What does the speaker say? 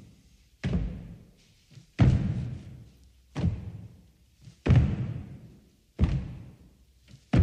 (no speech)